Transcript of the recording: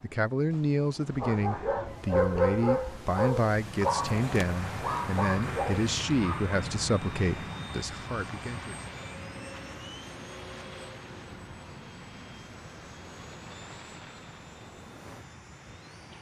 The cavalier kneels at the beginning, the young lady by and by gets tamed down, and then it is she who has to supplicate. This heart begins to...